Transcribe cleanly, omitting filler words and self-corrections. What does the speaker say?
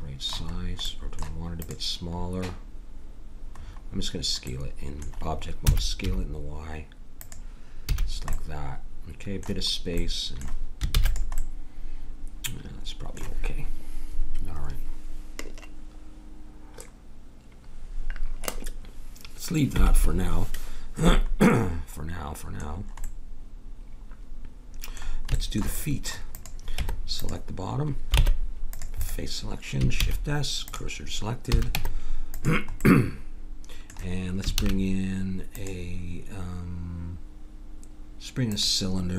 right size, or do we want it a bit smaller? I'm just going to scale it in object mode, scale it in the Y. It's like that. Okay, a bit of space, and that's probably okay. All right. Let's leave that for now. For now. Let's do the feet. Select the bottom. Face selection, Shift S, cursor selected. And let's bring in a cylinder.